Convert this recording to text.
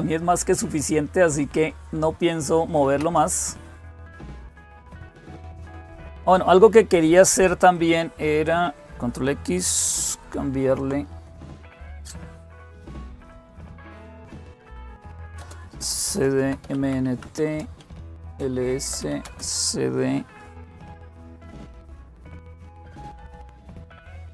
A mí es más que suficiente, así que no pienso moverlo más. Bueno, algo que quería hacer también era control X, cambiarle. CDMNT, LS, CD.